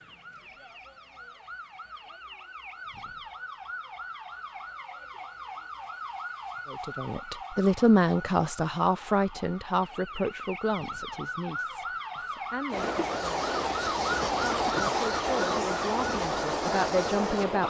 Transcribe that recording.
On it. The little man cast a half-frightened, half-reproachful glance at his niece. And they was laughing at her about their jumping about